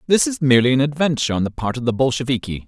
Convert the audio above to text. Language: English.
This is merely an adventure on the part of the Bolsheviki.